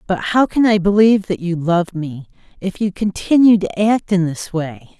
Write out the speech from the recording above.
But how can I believe that you love me if you continue to act in this way?